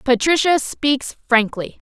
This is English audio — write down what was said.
Patricia speaks frankly.